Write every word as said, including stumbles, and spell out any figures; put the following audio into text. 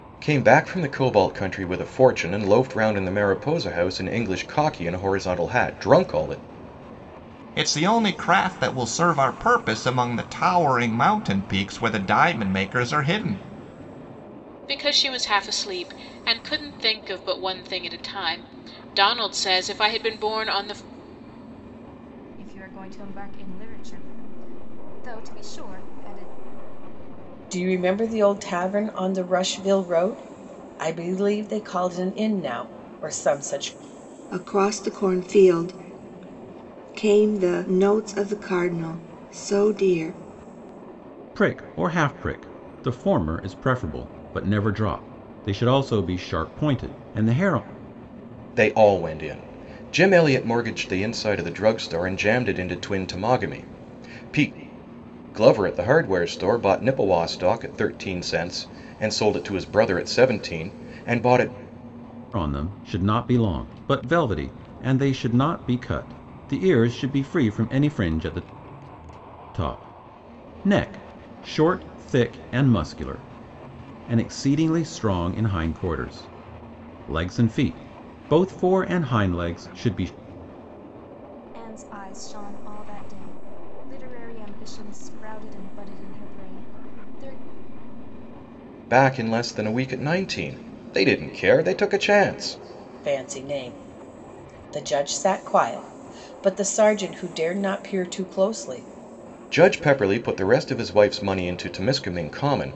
Came back from the Cobalt country with a fortune and loafed round in the Mariposa house in English khaki and a horizontal hat. Drunk all it. It's the only craft that will serve our purpose among the towering mountain peaks where the diamond makers are hidden. Because she was half asleep and couldn't think of but one thing at a time, Donald says if I had been born on the... F if you are going to embark in literature. Though, to be sure, added... Do you remember the old tavern on the Rushville Road? I believe they call it an inn now, or some such... Across the cornfield came the notes of the cardinal, so dear. Prick or half-prick. The former is preferable, but never drop. They should also be sharp-pointed, and the hair... They all went in. Jim Elliot mortgaged the inside of the drugstore and jammed it into Twin Temagami. Pete Glover at the hardware store bought Nippewa stock at thirteen cents and sold it to his brother at seventeen, and bought it... on them should not be long, but velvety, and they should not be cut. The ears should be free from any fringe at the top. Neck, short, thick, and muscular, and exceedingly strong in hindquarters. Legs and feet, both fore and hind legs, should be... Anne's eyes shone all that day. Literary ambitions sprouted and budded in her brain. They're... Back in less than a week at nineteen. They didn't care, they took a chance. Fancy name. The judge sat quiet, but the sergeant who dared not peer too closely. Judge Pepperly put the rest of his wife's money into Temiskaming Common,